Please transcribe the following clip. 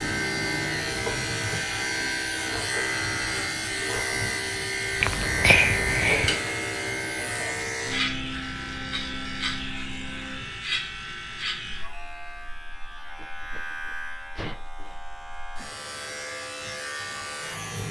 (no speech)